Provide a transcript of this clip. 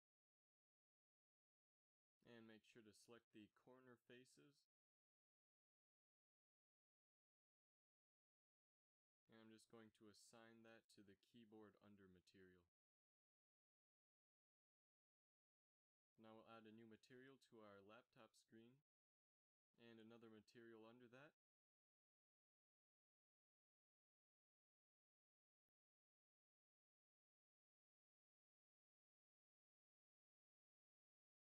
And make sure to select the corner faces. And I'm just going to assign that to the keyboard under material. Now we'll add a new material to our laptop screen and another material under that.